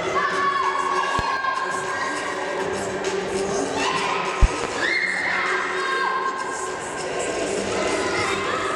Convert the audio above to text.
(no speech)